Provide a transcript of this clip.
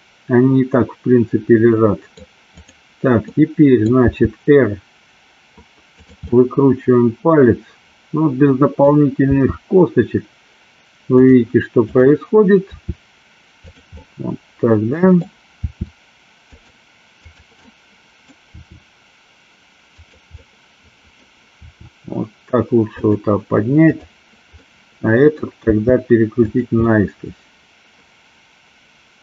Они и так, в принципе, лежат. Так, теперь, значит, R. Выкручиваем палец. Ну, без дополнительных косточек. Вы видите, что происходит. Вот так, да. Вот так лучше вот так поднять. А этот тогда перекрутить наискось.